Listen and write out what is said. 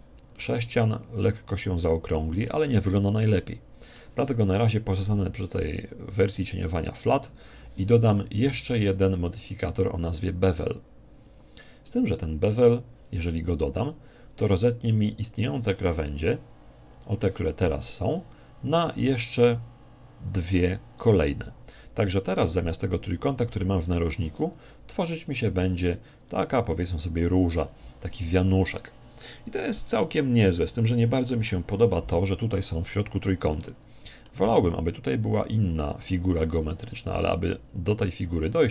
Sześcian lekko się zaokrągli, ale nie wygląda najlepiej. Dlatego na razie pozostanę przy tej wersji cieniowania flat i dodam jeszcze jeden modyfikator o nazwie bevel. Z tym, że ten bevel, jeżeli go dodam, to rozetnie mi istniejące krawędzie, o te, które teraz są, na jeszcze dwie kolejne. Także teraz zamiast tego trójkąta, który mam w narożniku, tworzyć mi się będzie taka, powiedzmy sobie, róża, taki wianuszek. I to jest całkiem niezłe, z tym, że nie bardzo mi się podoba to, że tutaj są w środku trójkąty. Wolałbym, aby tutaj była inna figura geometryczna, ale aby do tej figury dojść,